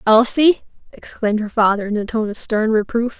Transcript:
"Elsie!" exclaimed her father in a tone of stern reproof.